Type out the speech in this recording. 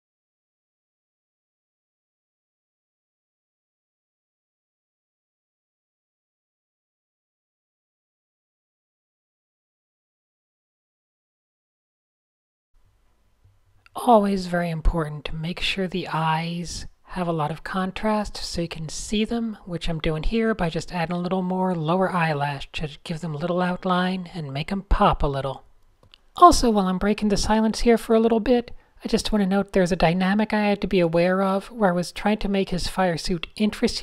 Always very important to make sure the eyes have a lot of contrast so you can see them, which I'm doing here by just adding a little more lower eyelash to give them a little outline and make them pop a little. Also, while I'm breaking the silence here for a little bit, I just want to note there's a dynamic I had to be aware of where I was trying to make his fire suit interesting